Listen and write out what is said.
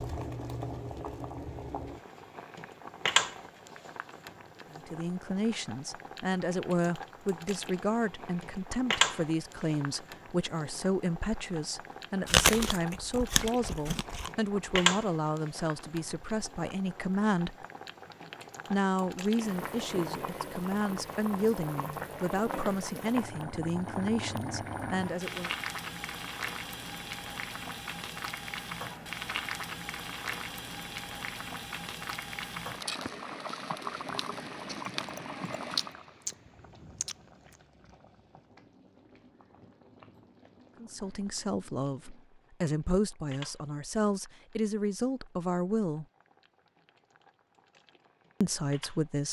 To the inclinations, and, as it were, with disregard and contempt for these claims, which are so impetuous, and at the same time so plausible, and which will not allow themselves to be suppressed by any command. Now reason issues its commands unyieldingly, without promising anything to the inclinations, and, as it were, consulting self-love. As imposed by us on ourselves, it is a result of our will. Coincides with this